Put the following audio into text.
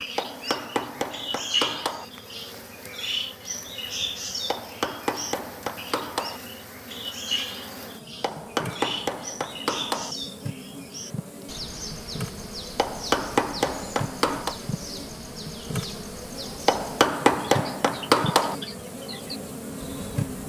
(no speech)